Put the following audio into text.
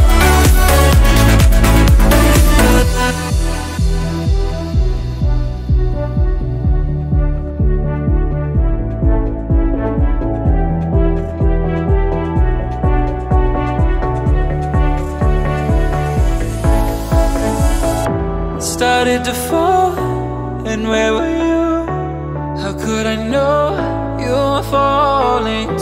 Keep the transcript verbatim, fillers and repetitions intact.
Started to fall, and where were you? How could I know you were falling?